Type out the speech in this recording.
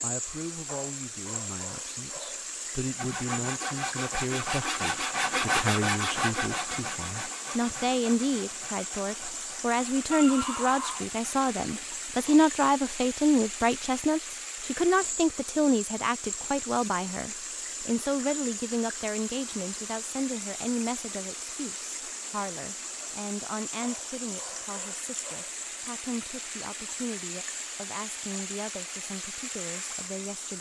I approve of all you do in my absence, but it would be nonsense and appear effective to carry your scruples too far. Not they, indeed, cried Thorpe, for as we turned into Broad Street I saw them. Does he not drive a phaeton with bright chestnuts? She could not think the Tilneys had acted quite well by her, in so readily giving up their engagement without sending her any message of excuse. Parlour, and on Anne's quitting it to call her sister, Catherine took the opportunity of asking the other for some particulars of their yesterday's